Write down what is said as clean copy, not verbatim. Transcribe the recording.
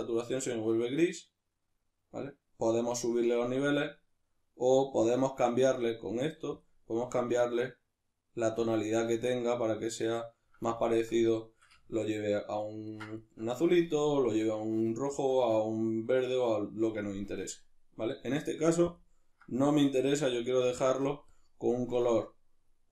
saturación se me vuelve gris, ¿vale? Podemos subirle los niveles o podemos cambiarle con esto, podemos cambiarle la tonalidad que tenga para que sea más parecido, lo lleve a un azulito, lo lleve a un rojo, a un verde o a lo que nos interese, ¿vale? En este caso no me interesa, yo quiero dejarlo con un color